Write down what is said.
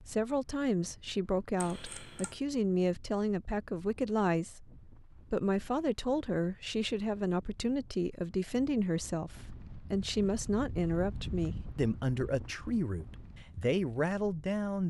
Several times she broke out, accusing me of telling a pack of wicked lies. But my father told her she should have an opportunity of defending herself, and she must not interrupt me. Them under a tree root. They rattled down